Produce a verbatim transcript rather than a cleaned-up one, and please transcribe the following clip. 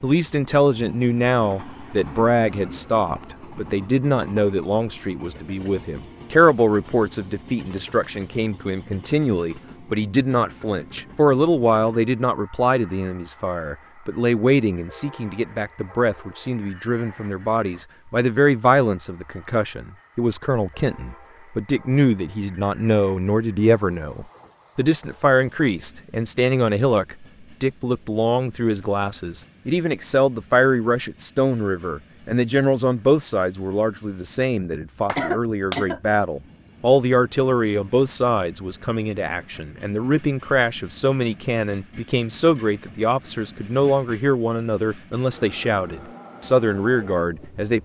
The least intelligent knew now that Bragg had stopped, but they did not know that Longstreet was to be with him. Terrible reports of defeat and destruction came to him continually, but he did not flinch. For a little while they did not reply to the enemy's fire, but lay waiting and seeking to get back the breath which seemed to be driven from their bodies by the very violence of the concussion. It was Colonel Kenton, but Dick knew that he did not know, nor did he ever know. The distant fire increased, and standing on a hillock, Dick looked long through his glasses. It even excelled the fiery rush at Stone River, and the generals on both sides were largely the same that had fought the earlier great battle. All the artillery on both sides was coming into action, and the ripping crash of so many cannon became so great that the officers could no longer hear one another unless they shouted. The Southern rearguard, as they